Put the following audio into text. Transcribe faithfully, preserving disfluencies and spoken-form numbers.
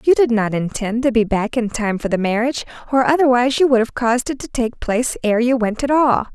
You did not intend to be back in time for the marriage, or otherwise you would have caused it to take place ere you went at all.